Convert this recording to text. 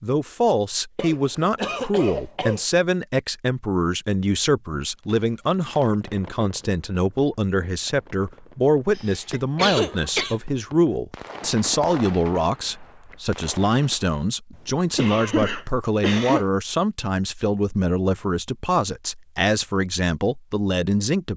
Though false, he was not cruel, and 7 ex-emperors and usurpers living unharmed in Constantinople under his scepter bore witness to the mildness of his rule. Since soluble rocks, such as limestones, joints enlarged by percolating water are sometimes filled with metalliferous deposits, as for example the lead and zinc deposits.